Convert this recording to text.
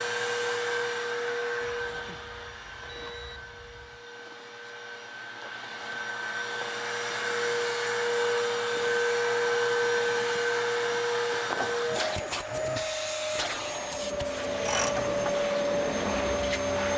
(no speech)